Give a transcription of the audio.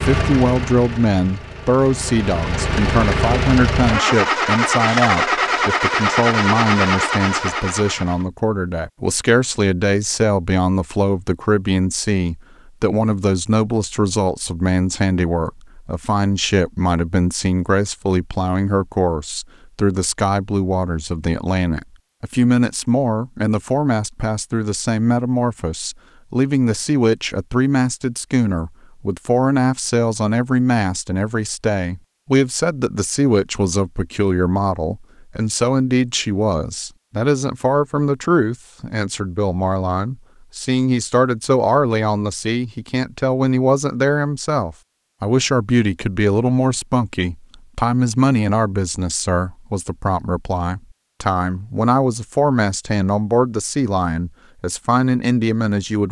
50 well-drilled men, Burroughs Sea Dogs, can turn a 500-ton ship inside out if the controlling mind understands his position on the quarterdeck. With scarcely a day's sail beyond the flow of the Caribbean Sea, that one of those noblest results of man's handiwork, a fine ship, might have been seen gracefully plowing her course through the sky-blue waters of the Atlantic. A few minutes more, and the foremast passed through the same metamorphosis, leaving the Sea Witch a 3-masted schooner, with fore and aft sails on every mast and every stay. We have said that the Sea Witch was of peculiar model, and so indeed she was. "That isn't far from the truth," answered Bill Marline. "Seeing he started so early on the sea, he can't tell when he wasn't there himself." "I wish our beauty could be a little more spunky. Time is money in our business, sir," was the prompt reply. "Time, when I was a foremast hand on board the Sea Lion, as fine an Indiaman as you would